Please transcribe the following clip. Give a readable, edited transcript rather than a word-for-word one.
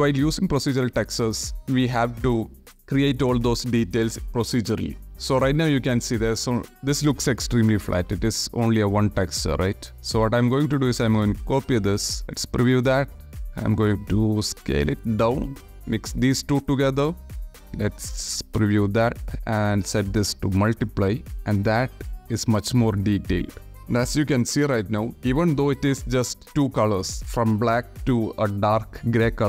While using procedural textures, we have to create all those details procedurally. So right now you can see this looks extremely flat. It is only a one texture, right? So what I'm going to do is I'm going to copy this. Let's preview that. I'm going to scale it down, mix these two together. Let's preview that and set this to multiply, and that is much more detailed. And as you can see right now, even though it is just two colors from black to a dark gray color,